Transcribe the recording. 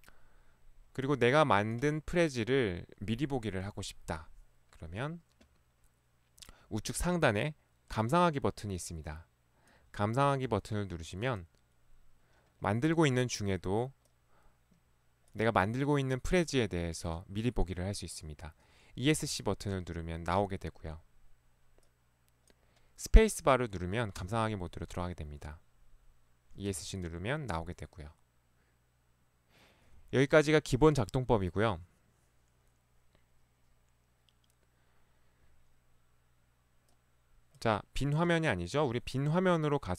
그리고 내가 만든 프레지를 미리 보기를 하고 싶다. 그러면 우측 상단에 감상하기 버튼이 있습니다. 감상하기 버튼을 누르시면 만들고 있는 중에도 내가 만들고 있는 프레지에 대해서 미리 보기를 할 수 있습니다. ESC 버튼을 누르면 나오게 되고요. 스페이스바를 누르면 감상하기 모드로 들어가게 됩니다. ESC 누르면 나오게 되고요. 여기까지가 기본 작동법이고요. 자, 빈 화면이 아니죠. 우리 빈 화면으로